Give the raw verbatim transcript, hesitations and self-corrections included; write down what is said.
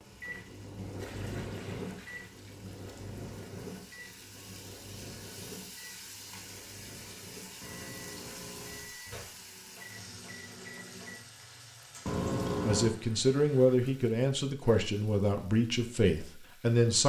As if considering whether he could answer the question without breach of faith, and then